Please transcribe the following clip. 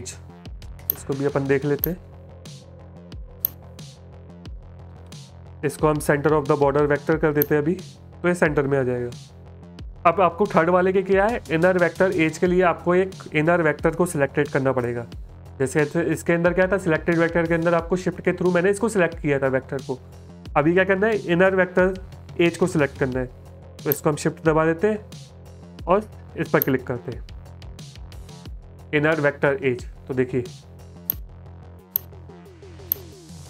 इसको भी अपन देख लेते हैं। इसको हम centre of the border vector कर देते हैं अभी, तो ये सेंटर में आ जाएगा। अब आपको थर्ड वाले के क्या है, इनर वेक्टर एज के लिए आपको एक इनर वेक्टर को सिलेक्टेड करना पड़ेगा। जैसे इसके अंदर क्या था, सिलेक्टेड वेक्टर के अंदर आपको शिफ्ट के थ्रू मैंने इसको सिलेक्ट किया था वेक्टर को। अभी क्या करना है, इनर वेक्टर एज को सिलेक्ट करना है। तो इसको हम शिफ्ट दबा देते हैं और इस पर क्लिक करते हैं, इनर वेक्टर एज। तो देखिए